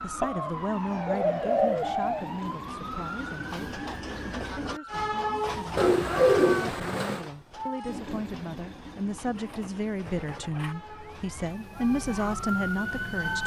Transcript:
The sight of the well-known writing gave me a shock of mingled surprise and hope. Really disappointed, Mother, and the subject is very bitter to me, he said, and Mrs. Austen had not the courage